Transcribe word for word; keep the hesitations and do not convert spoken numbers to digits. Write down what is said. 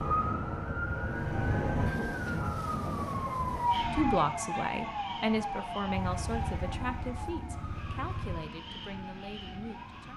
Two blocks away, and is performing all sorts of attractive feats calculated to bring the Lady Newt to